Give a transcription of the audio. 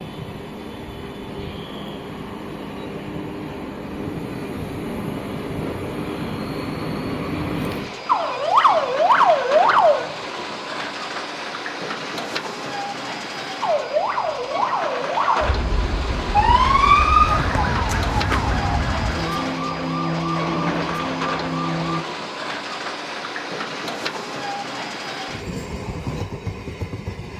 (no speech)